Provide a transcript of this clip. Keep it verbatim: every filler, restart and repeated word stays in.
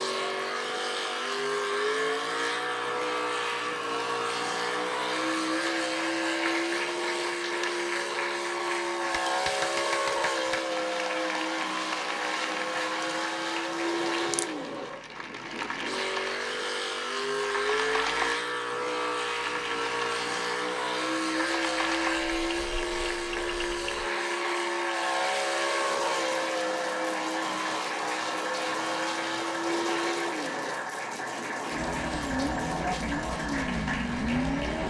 (no speech)